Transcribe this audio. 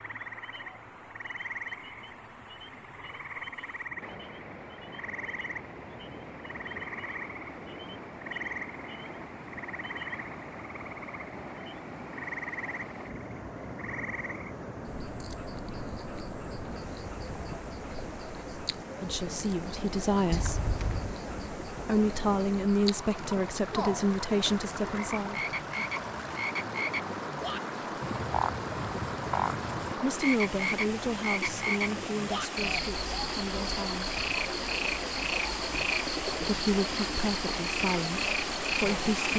and shall see what he desires." Only Tarling and the inspector accepted his invitation to step inside. Mr. Milburgh had a little house in one of the industrial streets of Camden Town. But he would keep perfectly silent, for if he spoke